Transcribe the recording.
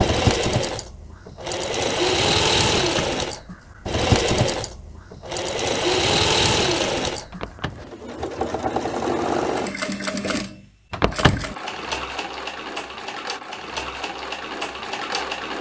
(no speech)